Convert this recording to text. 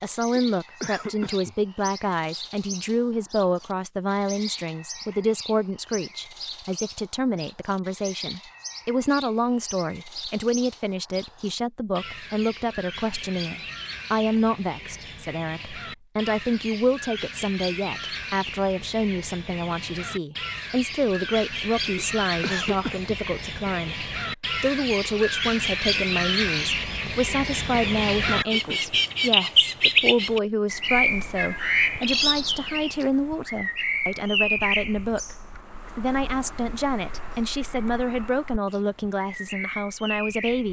A sullen look crept into his big black eyes, and he drew his bow across the violin strings with a discordant screech, as if to terminate the conversation. It was not a long story, and when he had finished it, he shut the book and looked up at her questioningly. "I am not vexed," said Eric, "and I think you will take it some day yet, after I have shown you something I want you to see." And still the great rocky slide was rock and difficult to climb, though the water which once had taken my knees was satisfied now with my ankles. Yes, the poor boy who was frightened so, and obliged to hide here in the water. And I read about it in a book. Then I asked Aunt Janet, and she said Mother had broken all the looking glasses in the house when I was a baby.